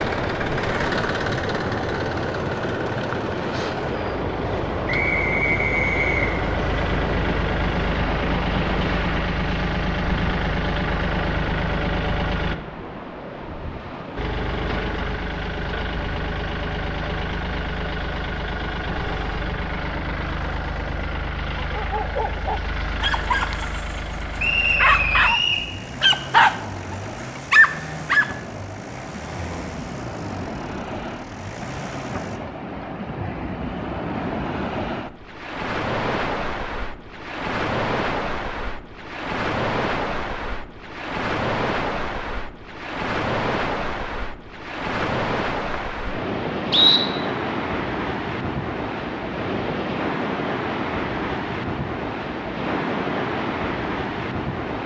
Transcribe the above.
(no speech)